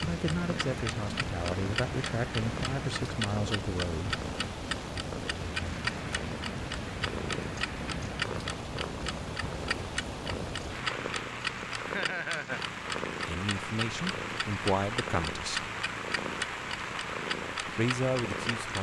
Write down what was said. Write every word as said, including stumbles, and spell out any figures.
I could not accept his hospitality without retracting five or six miles of the road. Any information? Inquired the Countess. Fraser with the chief's